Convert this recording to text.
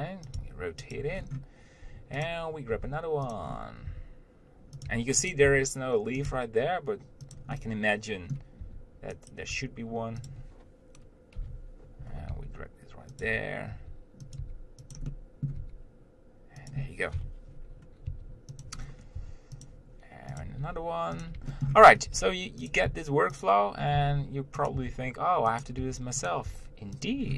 Rotate it. And we grab another one. And you can see there is no leaf right there, but I can imagine that there should be one. And we drag this right there. And there you go. And another one. Alright, so you get this workflow and you probably think, oh, I have to do this myself. Indeed.